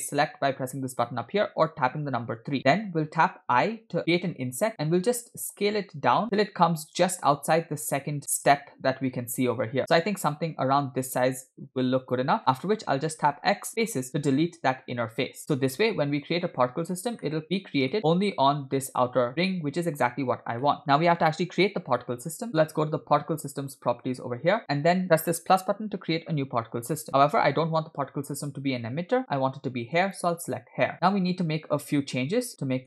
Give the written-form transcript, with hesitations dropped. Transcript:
select by pressing this button up here or tapping the number 3. Then we'll tap I to create an inset, and we'll just scale it down till it comes just outside the second step that we can see over here. So I think something around this size will look good enough, after which I'll just tap X faces to delete that inner face. So this way, when we create a particle system, it'll be created only on this outer ring, which is exactly what I want. Now we have to actually create the particle system. Let's go to the particle systems properties over here and then press this plus button to create a new particle system. However, I don't want the particle system to be an emitter. I want it to be hair, so I'll select hair. Now we need to make a few changes to make